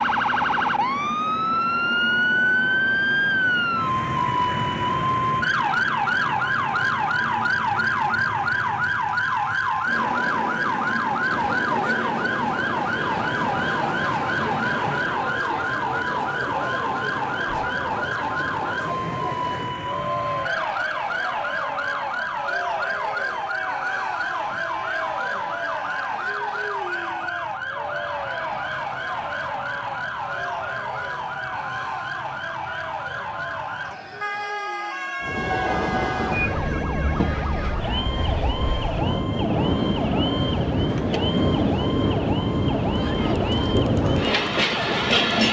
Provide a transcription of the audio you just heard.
(no speech)